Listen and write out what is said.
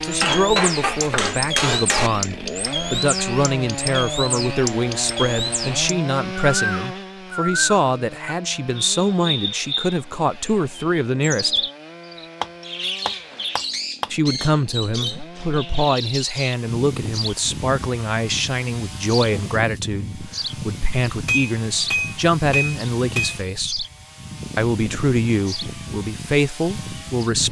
So she drove them before her back into the pond, the ducks running in terror from her with their wings spread, and she not pressing them, for he saw that had she been so minded she could have caught 2 or 3 of the nearest. She would come to him, put her paw in his hand and look at him with sparkling eyes shining with joy and gratitude, would pant with eagerness, jump at him and lick his face. I will be true to you, will be faithful, will respect